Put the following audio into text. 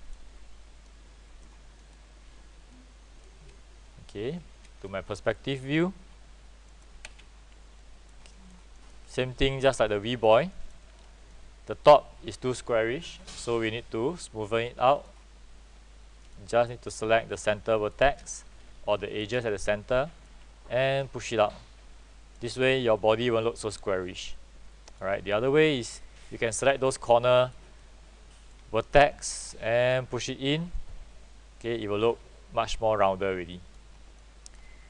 Okay, to my perspective view. Same thing, just like the V-Boy. The top is too squarish, so we need to smoothen it out. Just need to select the center vertex or the edges at the center and push it out. This way your body won't look so squarish. Alright, the other way is you can select those corner vertex and push it in. Okay, it will look much more rounded already.